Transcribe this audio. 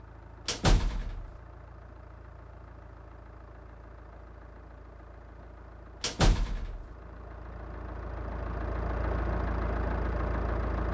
(no speech)